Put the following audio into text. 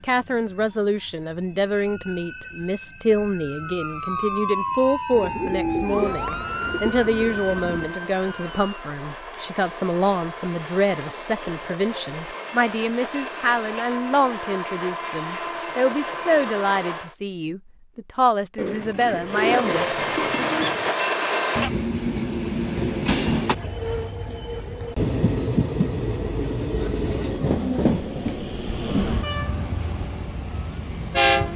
Catherine's resolution of endeavouring to meet Miss Tilney again continued in full force the next morning, until the usual moment of going to the pump-room. She felt some alarm from the dread of a second prevention. "My dear Mrs. Hallam, I long to introduce them. They will be so delighted to see you. The tallest is Isabella, my eldest."